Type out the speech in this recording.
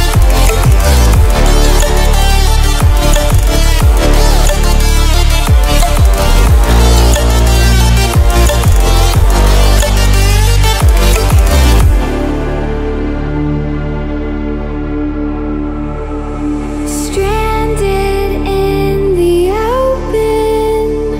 Stranded in the open,